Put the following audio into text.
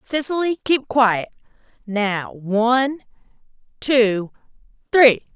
Cicely, keep quiet. Now, 1, 2, 3.